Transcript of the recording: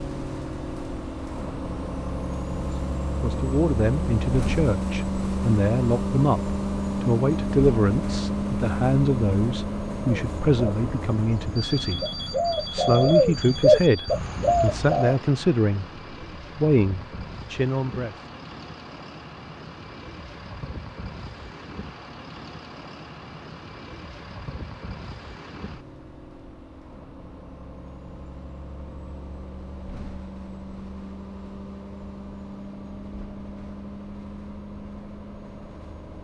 was to order them into the church, and there lock them up, to await deliverance at the hands of those who should presently be coming into the city. Slowly he drooped his head, and sat there considering, weighing, chin on breast.